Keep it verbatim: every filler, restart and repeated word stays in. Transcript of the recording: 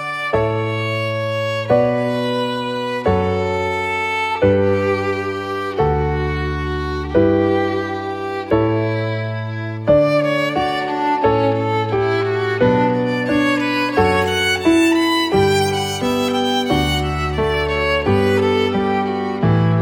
(no speech)